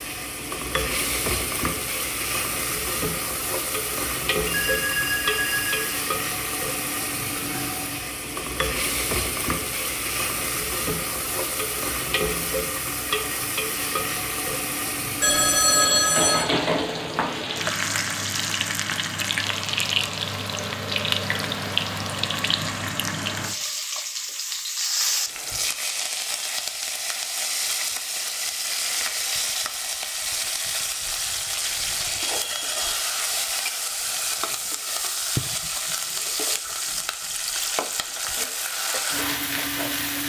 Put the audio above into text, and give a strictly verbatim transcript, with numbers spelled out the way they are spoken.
(no speech)